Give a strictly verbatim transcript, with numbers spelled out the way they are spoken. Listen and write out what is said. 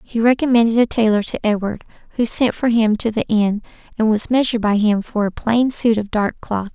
He recommended a tailor to Edward, who sent for him to the inn, and was measured by him for a plain suit of dark cloth.